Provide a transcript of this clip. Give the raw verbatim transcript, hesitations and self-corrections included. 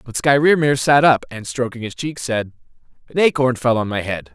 But Skrymir sat up and, stroking his cheek, said, "An acorn fell on my head.